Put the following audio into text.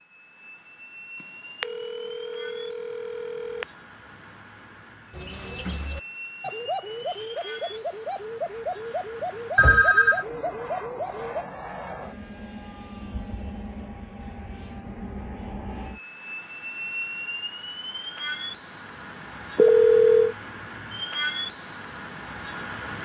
(no speech)